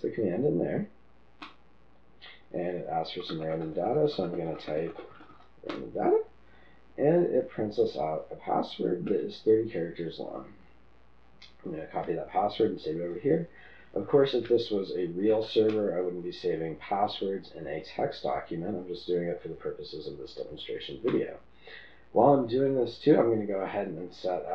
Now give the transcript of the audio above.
the command in there, and it asks for some random data, so I'm going to type random data, and it prints us out a password that is 30 characters long. I'm going to copy that password and save it over here. Of course, if this was a real server, I wouldn't be saving passwords in a text document. I'm just doing it for the purposes of this demonstration video. While I'm doing this too, I'm going to go ahead and set